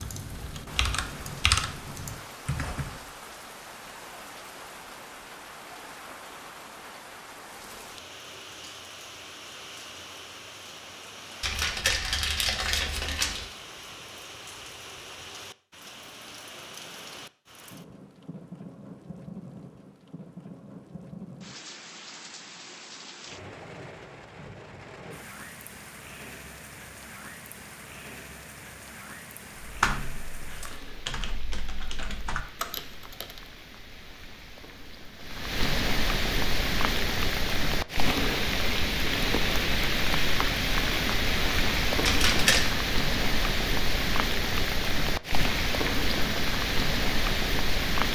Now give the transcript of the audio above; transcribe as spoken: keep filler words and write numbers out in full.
(no speech)